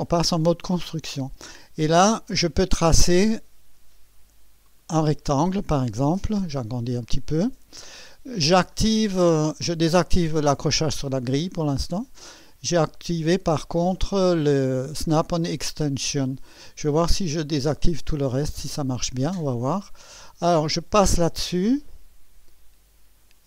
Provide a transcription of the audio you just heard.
on passe en mode construction. Et là, je peux tracer un rectangle, par exemple. J'agrandis un petit peu. Je désactive l'accrochage sur la grille pour l'instant. J'ai activé par contre le Snap on Extension. Je vais voir si je désactive tout le reste, si ça marche bien. On va voir. Alors, je passe là-dessus.